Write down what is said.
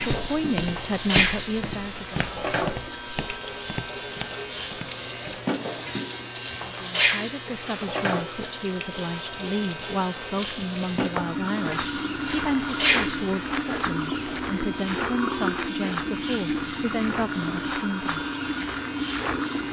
Appointments hat Nanka ihr decided the savage life which he was obliged to lead while skulking among the wild Irish, he bent his course towards Scotland and presented himself to James IV, who then governor of the kingdom.